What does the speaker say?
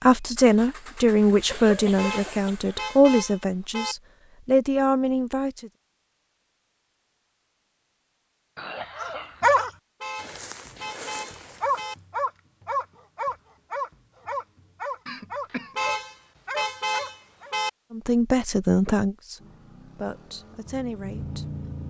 After dinner, during which Ferdinand recounted all his adventures, Lady Armine invited something better than thanks, but at any rate